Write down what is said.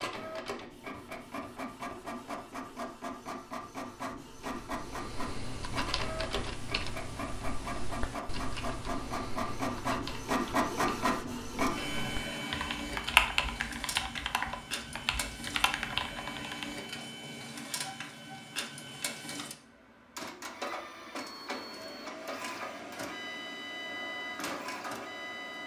(no speech)